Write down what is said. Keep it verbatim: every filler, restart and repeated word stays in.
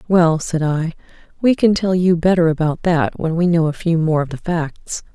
"Well," said I, "we can tell you better about that when we know a few more of the facts."